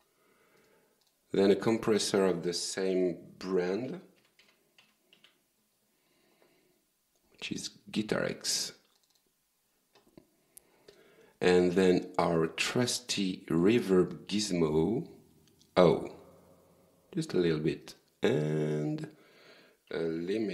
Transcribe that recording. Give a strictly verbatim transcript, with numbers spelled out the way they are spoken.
Then a compressor of the same brand, which is Guitar-X. And then our trusty reverb gizmo. Oh, just a little bit. And a limit.